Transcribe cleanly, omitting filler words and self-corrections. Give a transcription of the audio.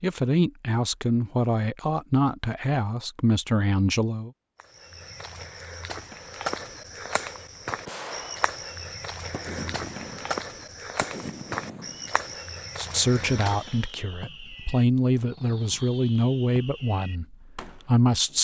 If it ain't asking what I ought not to ask, Mr. Angelo." Search it out and cure it. Plainly that there was really no way but one. I must